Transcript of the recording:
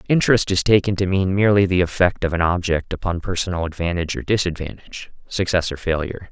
Interest is taken to mean merely the effect of an object upon personal advantage or disadvantage, success or failure.